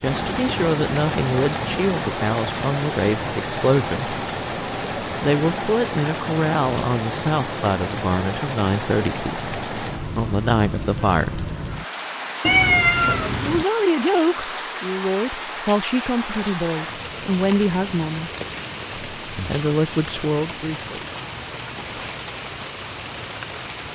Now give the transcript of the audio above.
just to be sure that nothing would shield the palace from the grave explosion. They were put in a corral on the south side of the barn until 9:30 on the night of the fire. It was only a joke, you Lord, while she comforted the boy, and Wendy hugged Mama. And the liquid swirled briefly.